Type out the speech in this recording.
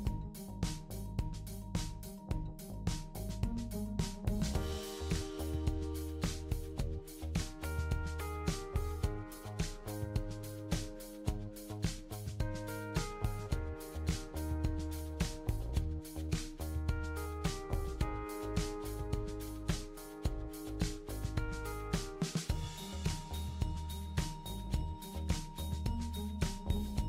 (no speech)